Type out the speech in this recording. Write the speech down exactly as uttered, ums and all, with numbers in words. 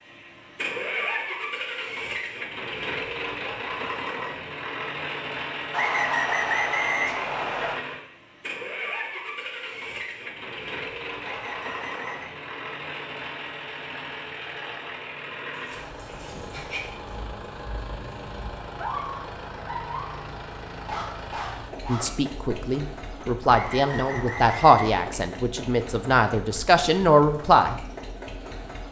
"And speak quickly," replied the unknown with that haughty accent which admits of neither discussion nor reply.